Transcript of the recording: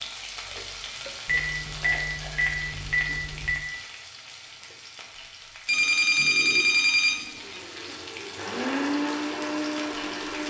(no speech)